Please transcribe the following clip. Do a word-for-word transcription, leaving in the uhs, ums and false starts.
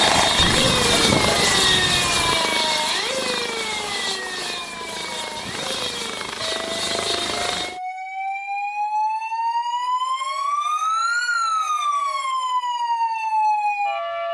(no speech)